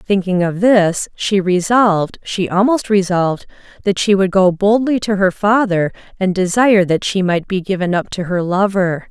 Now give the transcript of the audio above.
Thinking of this, she almost resolved, that she would go boldly to her father and desire that she might be given up to her lover.